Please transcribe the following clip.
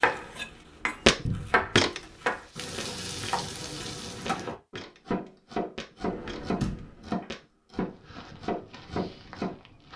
(no speech)